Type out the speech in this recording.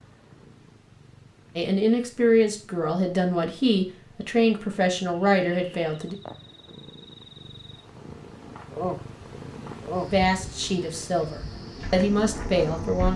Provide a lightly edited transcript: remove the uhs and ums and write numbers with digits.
An inexperienced girl had done what he, a trained professional writer, had failed to do. A vast sheet of silver. That he must fail for one